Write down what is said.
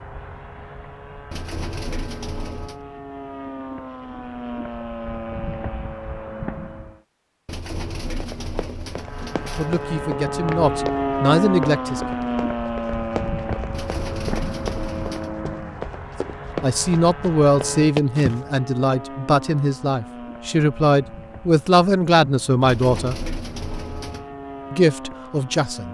But look, he forgets him not, neither neglect his company. I see not the world save in him and delight but in his life. She replied, with love and gladness, O my daughter. Gift of Jason.